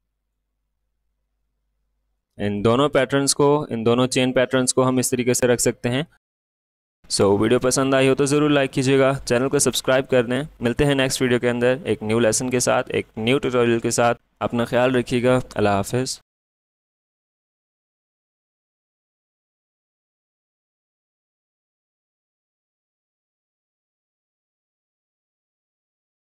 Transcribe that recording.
इन दोनों पैटर्न्स को, इन दोनों चेन पैटर्न्स को हम इस तरीके से रख सकते हैं। सो वीडियो पसंद आई हो तो ज़रूर लाइक कीजिएगा, चैनल को सब्सक्राइब कर दें। मिलते हैं नेक्स्ट वीडियो के अंदर एक न्यू लेसन के साथ, एक न्यू ट्यूटोरियल के साथ। अपना ख्याल रखिएगा। अल्लाह हाफ़िज़।